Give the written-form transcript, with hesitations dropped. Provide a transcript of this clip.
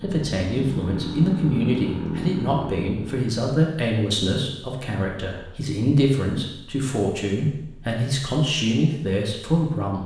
Entertaining influence in the community had it not been for his utter aimlessness of character, his indifference to fortune, and his consuming thirst for rum.